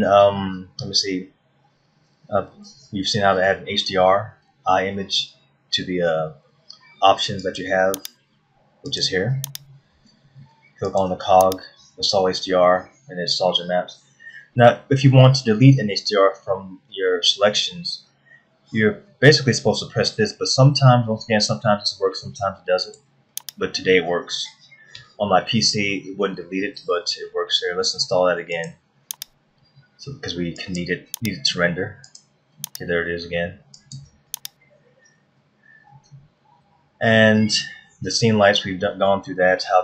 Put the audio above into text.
Let me see. You've seen how to add an HDR image to the options that you have, which is here. Click on the cog, install HDR, and it installs your maps. Now, if you want to delete an HDR from your selections, you're basically supposed to press this, but sometimes, once again, sometimes this works, sometimes it doesn't. But today it works. On my PC, it wouldn't delete it, but it works here. Let's install that again. So, because we can need it to render. Okay, there it is again. And the scene lights, we've gone through that, how